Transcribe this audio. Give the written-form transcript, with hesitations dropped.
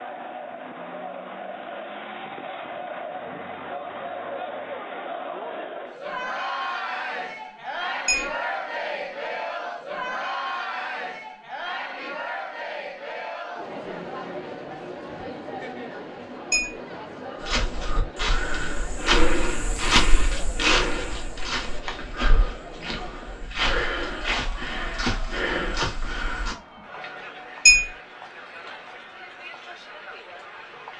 (no speech)